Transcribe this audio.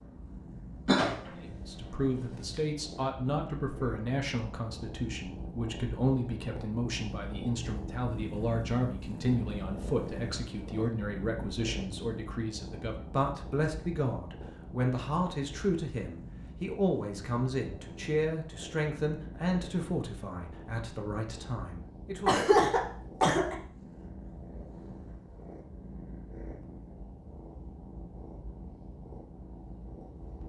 is to prove that the states ought not to prefer a national constitution, which could only be kept in motion by the instrumentality of a large army continually on foot to execute the ordinary requisitions or decrees of the government. But, blessed be God, when the heart is true to him, he always comes in to cheer, to strengthen, and to fortify at the right time. It was...